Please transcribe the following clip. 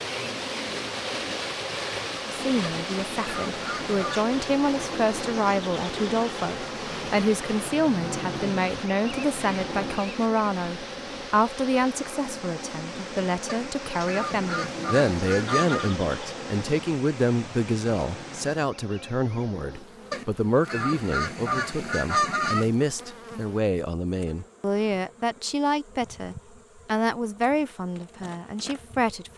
Seymour, the assassin, who had joined him on his first arrival at Udolpho, and whose concealment had been made known to the Senate by Count Morano, after the unsuccessful attempt of the latter to carry off Emily. Then they again embarked, and taking with them the gazelle, set out to return homeward. But the murk of evening overtook them, and they missed their way on the main. Lear, that she liked better, and that was very fond of her, and she fretted